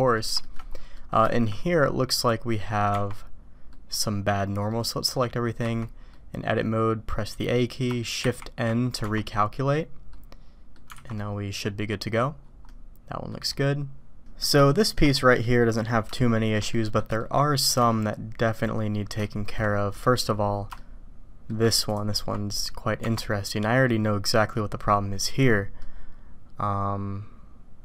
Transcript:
course. And here it looks like we have some bad normal, so let's select everything. In edit mode, press the A key, Shift N to recalculate, and now we should be good to go. That one looks good. So this piece right here doesn't have too many issues, but there are some that definitely need taken care of. First of all, this one's quite interesting. I already know exactly what the problem is here.